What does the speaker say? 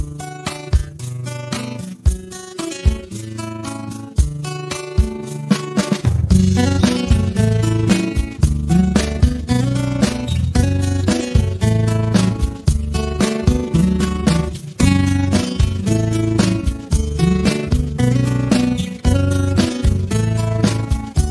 (no speech)